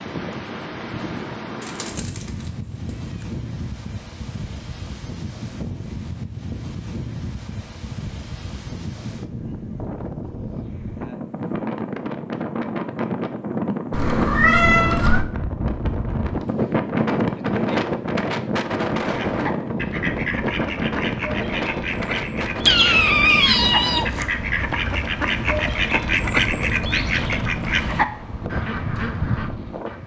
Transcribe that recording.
(no speech)